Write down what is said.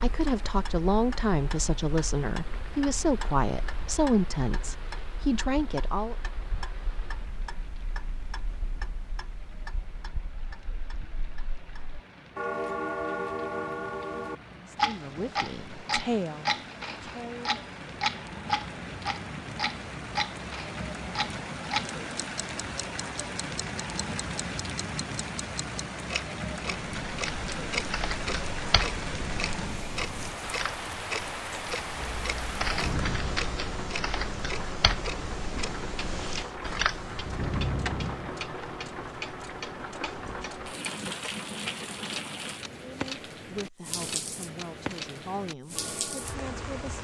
I could have talked a long time to such a listener. He was so quiet, so intense. He drank it all. Steamer with me. Tail. With the help of some well-chosen volume, could transfer the